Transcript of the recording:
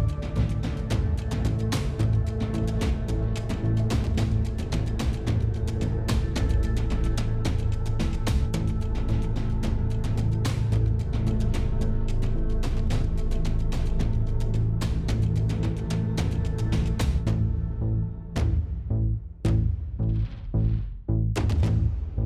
(no speech)